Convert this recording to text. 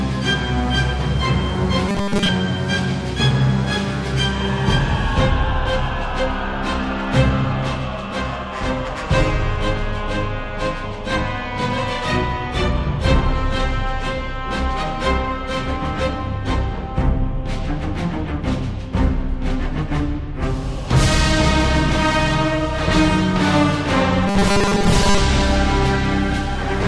(no speech)